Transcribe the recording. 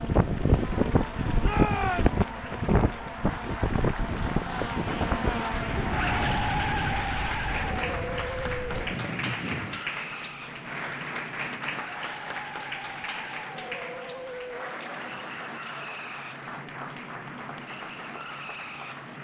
(no speech)